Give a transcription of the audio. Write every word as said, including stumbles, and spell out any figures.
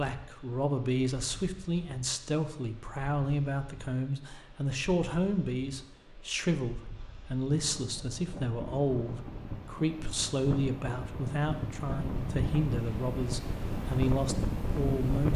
Black robber bees are swiftly and stealthily prowling about the combs, and the short home bees, shrivelled and listless as if they were old, creep slowly about without trying to hinder the robbers, having lost all motive.